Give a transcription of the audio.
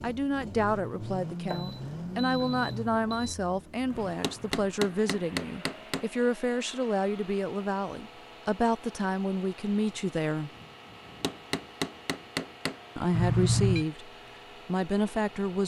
"I do not doubt it," replied the Count, "and I will not deny myself and Blanche the pleasure of visiting you, if your affairs should allow you to be at La Vallée, about the time when we can meet you there." I had received. My benefactor was